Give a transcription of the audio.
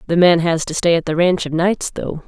The man has to stay at the ranch of nights, though.